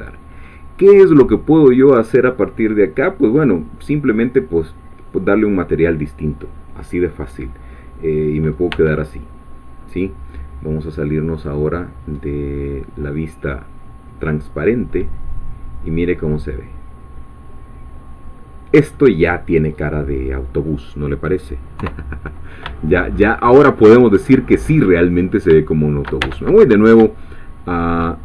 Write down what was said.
¿Qué es lo que puedo yo hacer a partir de acá? Pues bueno, simplemente pues darle un material distinto, así de fácil, y me puedo quedar así, ¿sí? Vamos a salirnos ahora de la vista transparente y mire cómo se ve. Esto ya tiene cara de autobús, ¿no le parece? ya ahora podemos decir que sí, realmente se ve como un autobús. Me voy de nuevo a